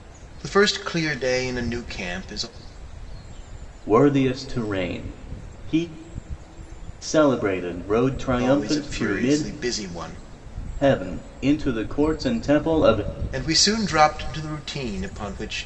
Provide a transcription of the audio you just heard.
The first clear day in a new camp is worthiest terrain. Heat, celebrated, rode triumphant through busy one. Heaven, into the courts and temple of it. And we soon dropped into the routine upon which